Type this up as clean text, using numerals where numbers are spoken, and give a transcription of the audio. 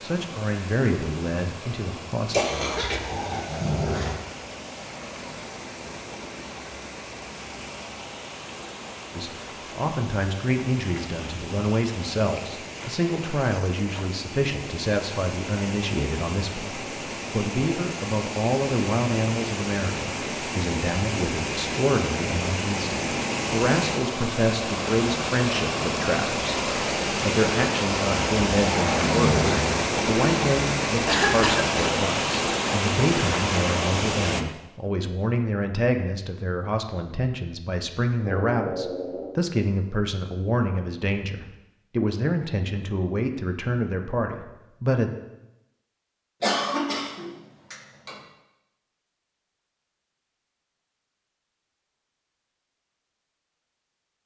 Such are invariably led into the haunts of God. There's oftentimes great injuries done to the runaways themselves. A single trial is usually sufficient to satisfy the uninitiated on this point. For the beaver, above all other wild animals of America, is endowed with an extraordinary amount of instinct. The rascals profess the greatest friendship with trappers, but their actions are fully measured in words. The whitehead looks the parson for advice. In the daytime they are on the enemy, always warning their antagonist of their hostile intentions by springing their rattles, thus giving the person a warning of his danger. It was their intention to await the return of their party, but